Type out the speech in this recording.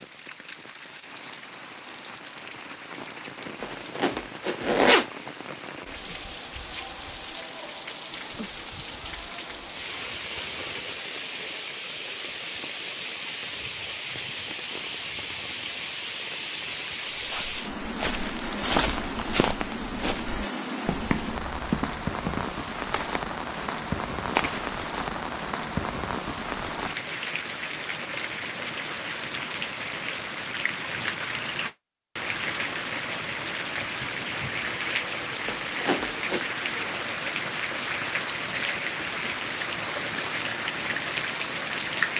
(no speech)